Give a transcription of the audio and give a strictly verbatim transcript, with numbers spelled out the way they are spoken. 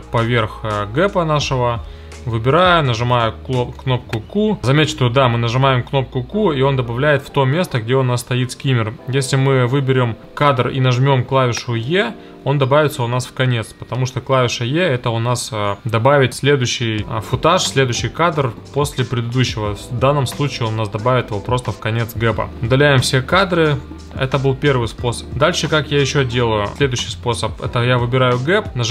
поверх гэпа нашего. Выбираю, нажимаю кнопку Q. Заметьте, что да, мы нажимаем кнопку Q, и он добавляет в то место, где у нас стоит скиммер. Если мы выберем кадр и нажмем клавишу E, он добавится у нас в конец, потому что клавиша E это у нас добавить следующий футаж, следующий кадр после предыдущего. В данном случае он у нас добавит его просто в конец гэпа. Удаляем все кадры. Это был первый способ. Дальше как я еще делаю? Следующий способ. Это я выбираю гэп, нажимаю